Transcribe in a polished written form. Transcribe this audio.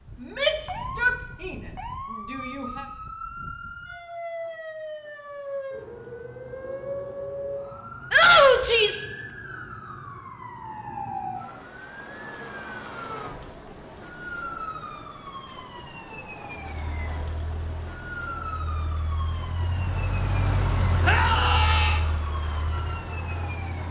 Mr. Penis, do you have... Oh, jeez!